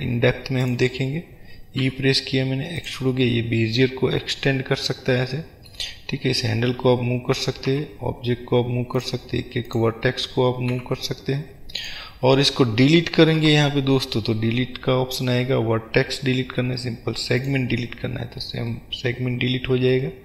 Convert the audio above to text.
In depth में हम देखेंगे। ई प्रेस किया मैंने, एक्सट्रूड हो गया। ये बेजियर को एक्सटेंड कर सकता है ऐसे, ठीक है। इस हैंडल को आप मूव कर सकते हैं, ऑब्जेक्ट को आप मूव कर सकते हैं, एक वर्टेक्स को आप मूव कर सकते हैं। और इसको डिलीट करेंगे यहाँ पे दोस्तों, तो डिलीट का ऑप्शन आएगा। वर्टेक्स डिलीट करना है, सिंपल सेगमेंट डिलीट करना है तो सेगमेंट डिलीट हो जाएगा।